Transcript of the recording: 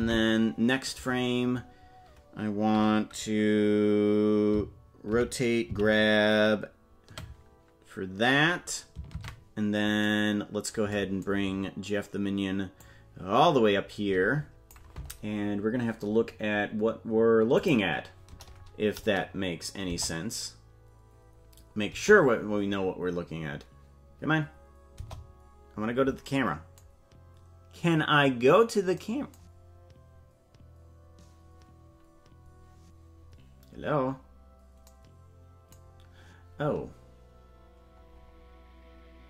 And then next frame, I want to rotate, grab for that. And then let's go ahead and bring Jeff the Minion all the way up here. And we're going to have to look at what we're looking at, if that makes any sense. Make sure we know what we're looking at. Come on. I want to go to the camera. Can I go to the camera? Hello? Oh.